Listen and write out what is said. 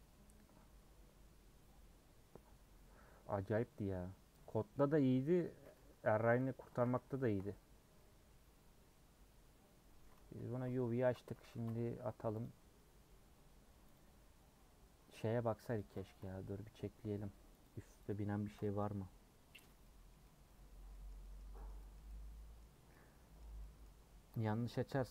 Acayipti ya. Kodda da iyiydi. Erray'ını kurtarmakta da iyiydi. Biz buna UV'yi açtık. Şimdi atalım. Şeye baksaydık keşke ya. Dur bir çekleyelim. Üstte binen bir şey var mı? Yanlış açarsak